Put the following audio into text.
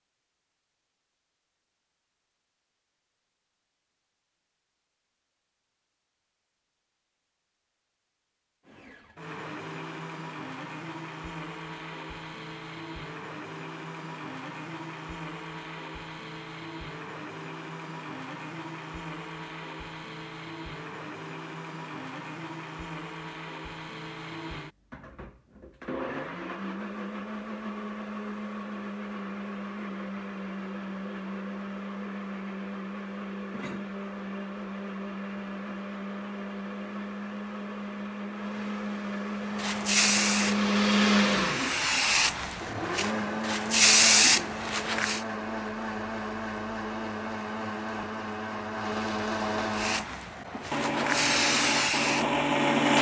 (no speech)